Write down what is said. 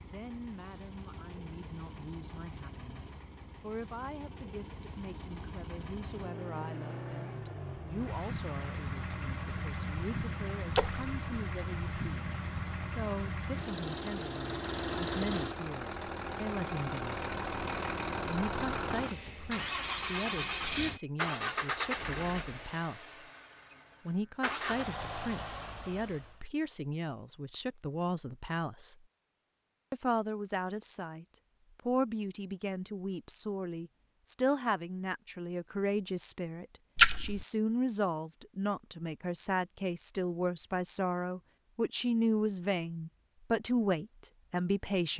Then, madam, I need not lose my happiness; for if I have the gift of making clever whosoever I love best, you also are able to make the person you prefer as handsome as ever you please." So, kissing him tenderly, with many tears, they let him go. When he caught sight of the Prince, he uttered piercing yells which shook the walls of the palace. Her father was out of sight. Poor Beauty began to weep sorely. Still having naturally a courageous spirit, she soon resolved not to make her sad case still worse by sorrow, which she knew was vain, but to wait and be patient.